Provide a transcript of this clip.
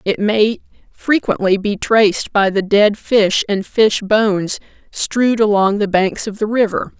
It may frequently be traced by the dead fish and fish bones strewed along the banks of the river.